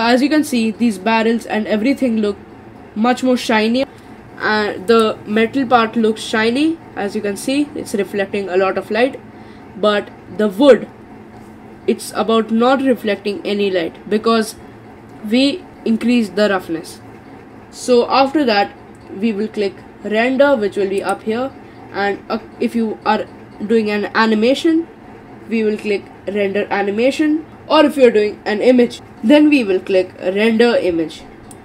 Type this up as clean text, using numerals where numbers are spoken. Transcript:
As you can see, these barrels and everything look much more shiny, and the metal part looks shiny. As you can see, it's reflecting a lot of light, but the wood, it's about not reflecting any light because we increased the roughness. So after that, we will click render, which will be up here, and if you are doing an animation, we will click render animation, or if you're doing an image, then we will click render image.